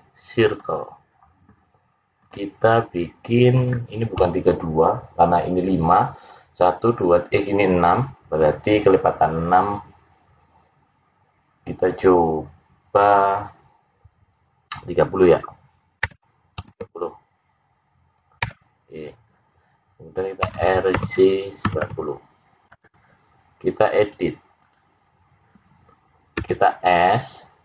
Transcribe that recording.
circle. Kita bikin, ini bukan 32 karena ini 5, 1, 2, ini 6, berarti kelipatan 6. Kita coba 30 ya. 30. Oke. Kemudian kita RJ 90. Kita edit. Kita S